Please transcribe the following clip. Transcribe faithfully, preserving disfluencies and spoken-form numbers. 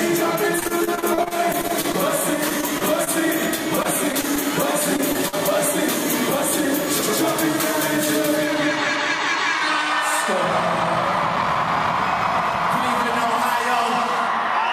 (no speech)